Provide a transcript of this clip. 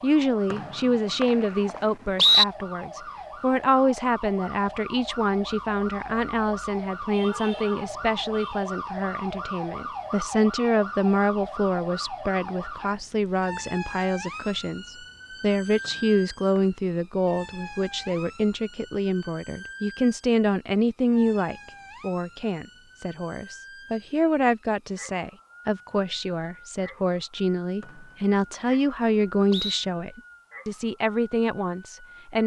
Usually, she was ashamed of these outbursts afterwards, for it always happened that after each one she found her Aunt Allison had planned something especially pleasant for her entertainment. The center of the marble floor was spread with costly rugs and piles of cushions, their rich hues glowing through the gold with which they were intricately embroidered. "You can stand on anything you like, or can," said Horace. "But hear what I've got to say." "Of course you are," said Horace genially, "and I'll tell you how you're going to show it. To see everything at once, and